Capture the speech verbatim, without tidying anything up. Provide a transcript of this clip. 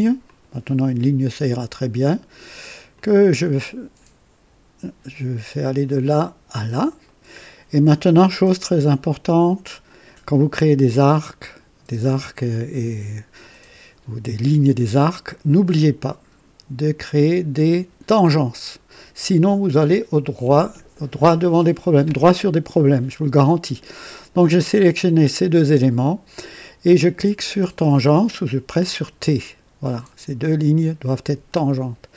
Maintenant une ligne ça ira très bien, que je, je fais aller de là à là. Et maintenant, chose très importante, quand vous créez des arcs, des arcs et, ou des lignes des arcs, n'oubliez pas de créer des tangences. Sinon, vous allez au droit, au droit devant des problèmes, droit sur des problèmes, je vous le garantis. Donc, j'ai sélectionné ces deux éléments et je clique sur tangence ou je presse sur T. Voilà, ces deux lignes doivent être tangentes.